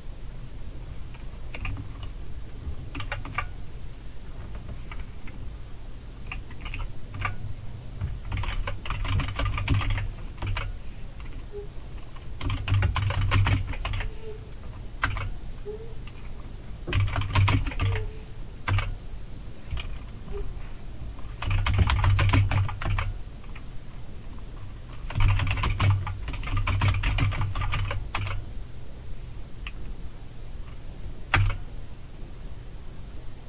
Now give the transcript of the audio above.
(no speech)